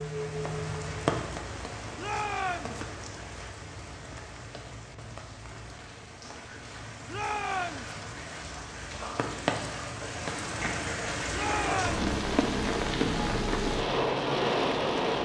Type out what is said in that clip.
(no speech)